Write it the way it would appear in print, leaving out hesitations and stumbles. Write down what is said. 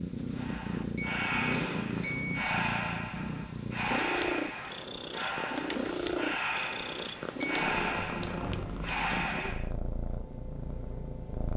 (no speech)